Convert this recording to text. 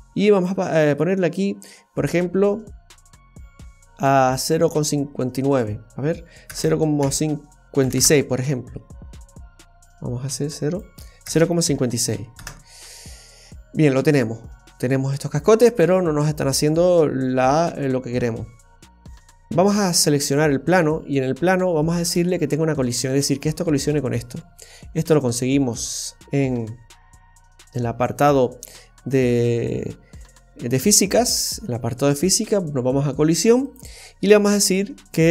Y vamos a ponerle aquí, por ejemplo, a 0,59. A ver, 0,56, por ejemplo. Vamos a hacer 0,56. Bien, lo tenemos. Tenemos estos cascotes, pero no nos están haciendo lo que queremos. Vamos a seleccionar el plano y en el plano vamos a decirle que tenga una colisión, es decir, que esto colisione con esto. Esto lo conseguimos en el apartado de físicas. En el apartado de física nos vamos a colisión y le vamos a decir que